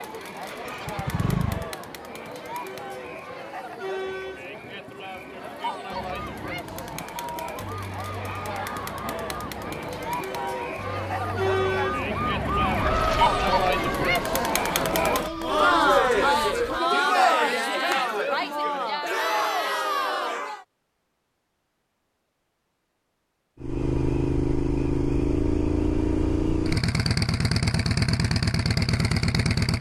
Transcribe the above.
(no speech)